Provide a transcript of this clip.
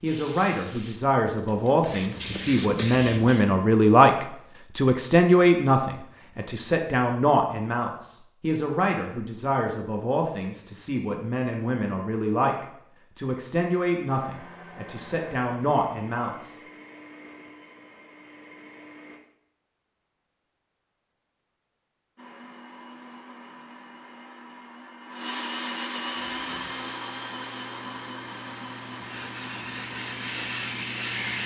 He is a writer who desires above all things to see what men and women are really like, to extenuate nothing, and to set down naught in malice. He is a writer who desires above all things to see what men and women are really like, to extenuate nothing, and to set down naught in malice.